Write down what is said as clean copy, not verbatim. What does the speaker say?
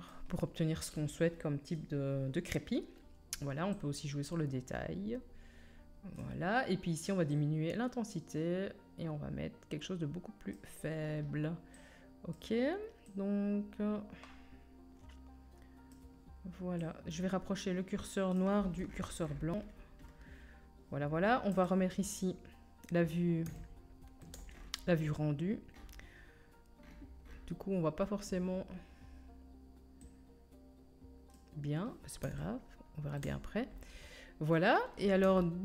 pour obtenir ce qu'on souhaite comme type de crépi. Voilà, on peut aussi jouer sur le détail. Voilà, et puis ici on va diminuer l'intensité et on va mettre quelque chose de beaucoup plus faible. Ok, donc voilà, je vais rapprocher le curseur noir du curseur blanc. Voilà, voilà, on va remettre ici la vue rendue. Du coup, on va pas forcément bien, c'est pas grave, on verra bien après. Voilà, et alors